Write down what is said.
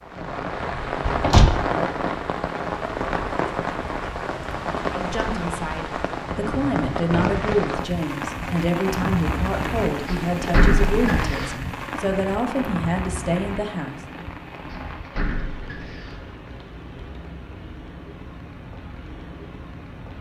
Objective side. The climate did not agree with James, and every time he caught cold he had touches of rheumatism, so that often he had to stay in the house.